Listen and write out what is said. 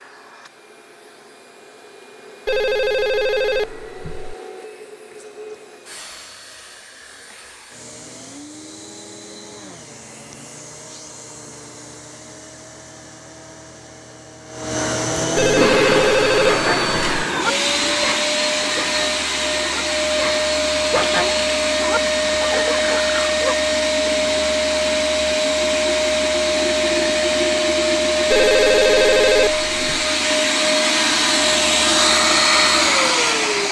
(no speech)